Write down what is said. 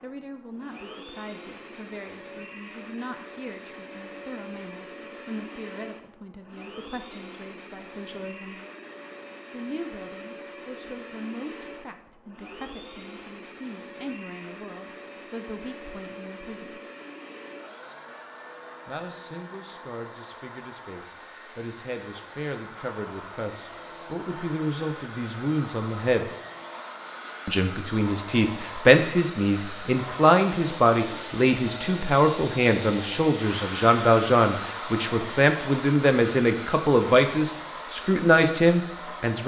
The reader will not be surprised if, for various reasons, we do not here treat in a thorough manner, from the theoretical point of view, the questions raised by Socialism. The new building, which was the most cracked and decrepit thing to be seen anywhere in the world, was the weak point in the prison. Not a single scar disfigured his face, but his head was fairly covered with cuts. What would be the result of these wounds on the head? Jim, between his teeth, bent his knees, inclined his body, laid his two powerful hands on the shoulders of Jean Valjean, which were clamped within them as in a couple of vices, scrutinized him, and